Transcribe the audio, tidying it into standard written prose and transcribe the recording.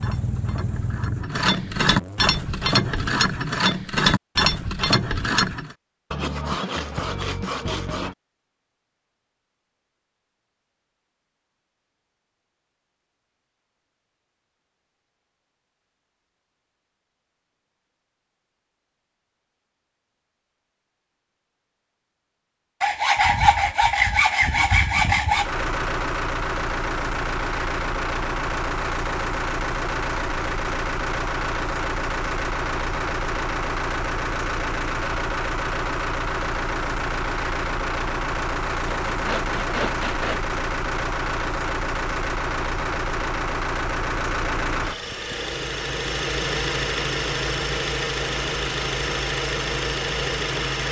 (no speech)